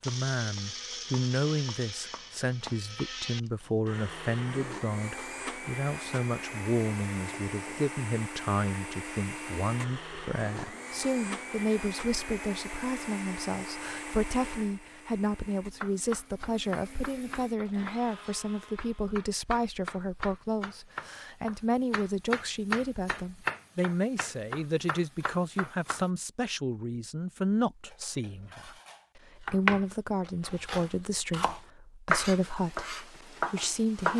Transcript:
The man who, knowing this, sent his victim before an offended God without so much warning as would have given him time to think one prayer. Soon the neighbours whispered their surprise among themselves, for Tephany had not been able to resist the pleasure of putting a feather in her hair for some of the people who despised her for her poor clothes, and many were the jokes she made about them. They may say that it is because you have some special reason for not seeing her. In one of the gardens which bordered the street, a sort of hut, which seemed to him